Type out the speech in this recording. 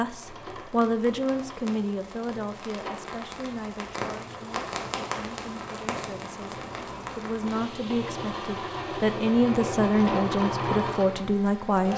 thus while the vigilance committee of philadelphia especially neither charged nor offered anything for their services it was not to be expected that any of the southern agents could afford to do likewise